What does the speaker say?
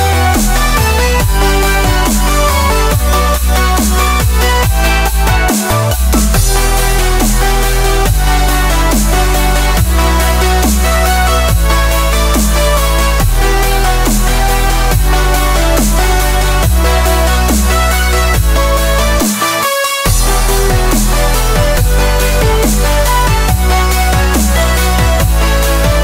(no speech)